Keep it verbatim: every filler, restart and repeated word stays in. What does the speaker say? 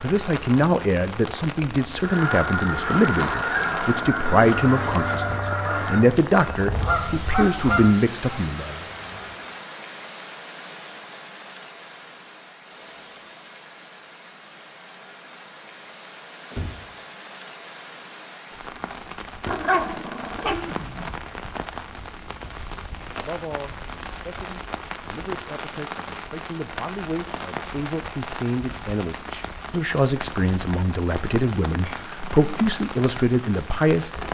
To this I can now add that something did certainly happen to Mister Midwinter, which deprived him of consciousness, and that the doctor appears to have been mixed up in the matter. Above all, second, deliberate appetite for replacing the bodily waste by the able contained in animal tissue. Shaw's experience among dilapidated women, profusely illustrated in the pious